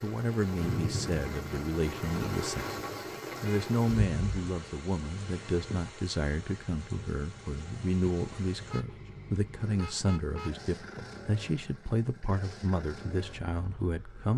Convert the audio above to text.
For whatever may be said of the relation of the sexes, there is no man who loves a woman that does not desire to come to her for the renewal of his courage, for the cutting asunder of his difficulty, that she should play the part of mother to this child who had come